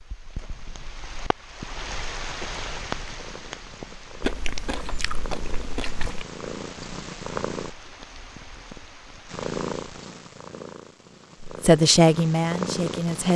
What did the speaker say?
said the Shaggy Man, shaking his head